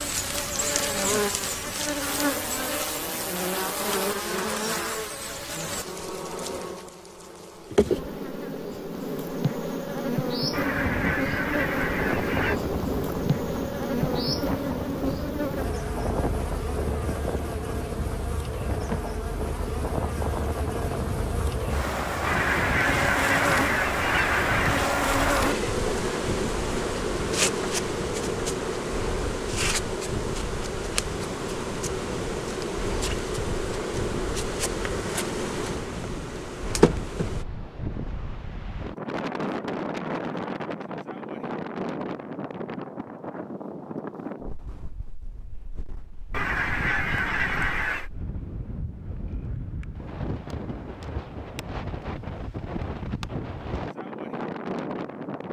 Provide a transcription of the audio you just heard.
(no speech)